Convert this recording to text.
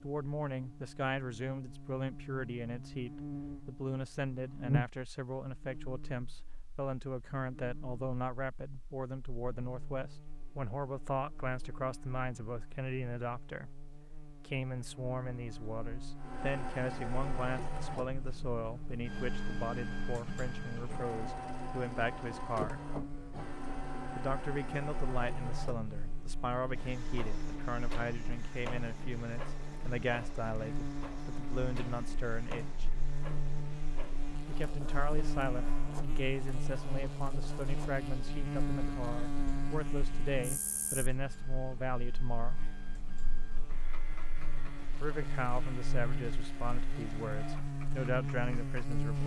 Toward morning, the sky had resumed its brilliant purity and its heat. The balloon ascended, and after several ineffectual attempts, fell into a current that, although not rapid, bore them toward the northwest. One horrible thought glanced across the minds of both Kennedy and the doctor. Caiman swarm in these waters. Then, casting one glance at the swelling of the soil, beneath which the body of the poor Frenchman reposed, he went back to his car. The doctor rekindled the light in the cylinder. The spiral became heated, a current of hydrogen came in a few minutes, and the gas dilated, but the balloon did not stir an inch. He kept entirely silent, and gazed incessantly upon the stony fragments heaped up in the car, worthless today, but of inestimable value tomorrow. A terrific howl from the savages responded to these words, no doubt drowning the prisoner's report.